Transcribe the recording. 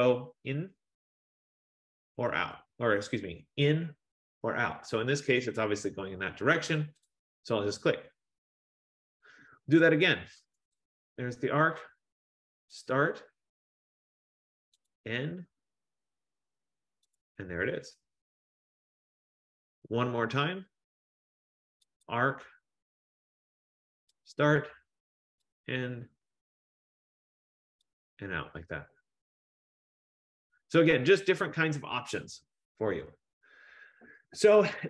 go in or out, or excuse me, in or out. So in this case, it's obviously going in that direction. So I'll just click. Do that again. There's the arc, start, end, and there it is. One more time, arc, start, end, and out like that. So again, just different kinds of options for you. So